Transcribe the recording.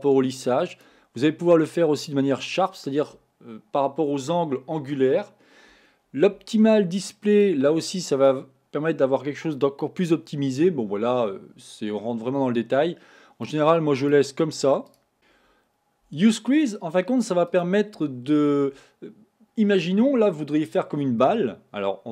au lissage. Vous allez pouvoir le faire aussi de manière sharp, c'est-à-dire par rapport aux angles angulaires. L'optimal display, là aussi, ça va permettre d'avoir quelque chose d'encore plus optimisé. Bon voilà, on rentre vraiment dans le détail. En général, moi je laisse comme ça. Use Squeeze, en fin de compte, ça va permettre de... Imaginons, là, vous voudriez faire comme une balle. Alors,